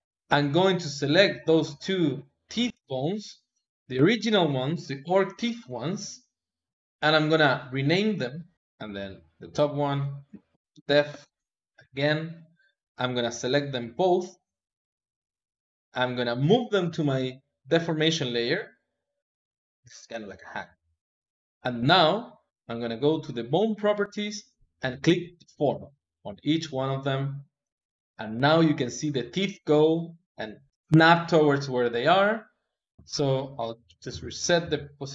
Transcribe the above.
I'm going to select those two teeth bones, the original ones, the orc teeth ones, and I'm gonna rename them. And then the top one, def, again, I'm gonna select them both. I'm gonna move them to my deformation layer. This is kind of like a hack. And now I'm gonna go to the bone properties and click deform on each one of them. And now you can see the teeth go and snap towards where they are. So I'll just reset the position.